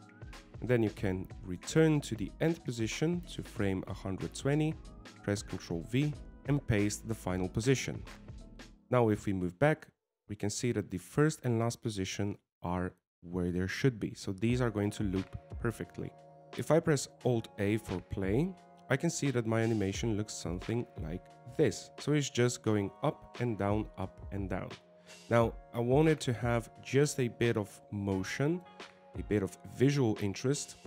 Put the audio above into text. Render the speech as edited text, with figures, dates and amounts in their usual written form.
Then you can return to the end position to frame 120, press Ctrl V and paste the final position. Now if we move back, we can see that the first and last position are where there should be. So these are going to loop perfectly. If I press Alt A for play, I can see that my animation looks something like this. So it's just going up and down, up and down. Now I wanted to have just a bit of motion, a bit of visual interest.